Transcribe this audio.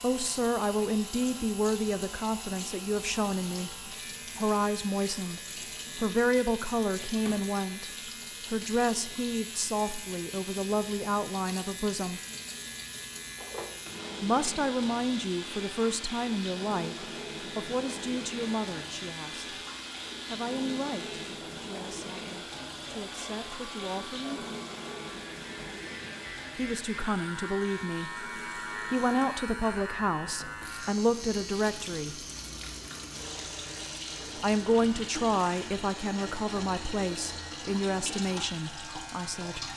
O sir, I will indeed be worthy of the confidence that you have shown in me. Her eyes moistened. Her variable color came and went. Her dress heaved softly over the lovely outline of her bosom. Must I remind you, for the first time in your life, of what is due to your mother? She asked. Have I any right, she asked sadly, to accept what you offer me? He was too cunning to believe me. He went out to the public house and looked at a directory. I am going to try if I can recover my place in your estimation, I said.